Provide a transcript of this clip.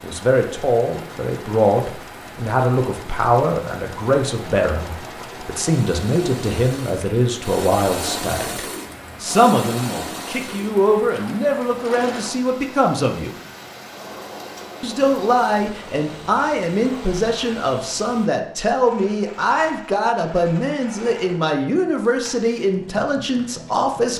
He was very tall, very broad, and had a look of power and a grace of bearing that seemed as native to him as it is to a wild stag. Some of them will kick you over and never look around to see what becomes of you. Don't lie, and I am in possession of some that tell me I've got a bonanza in my university intelligence office